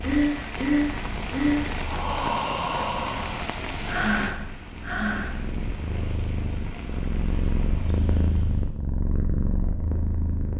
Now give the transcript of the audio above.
(no speech)